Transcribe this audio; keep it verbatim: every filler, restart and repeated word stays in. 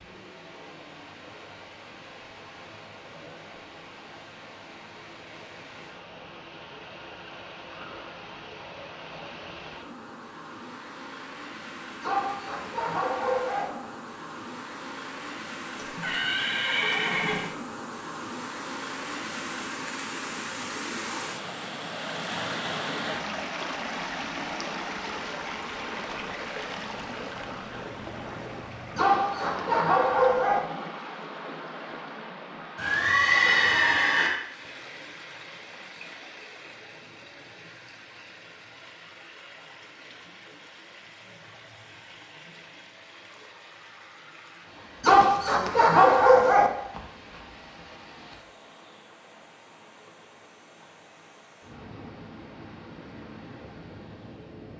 (no speech)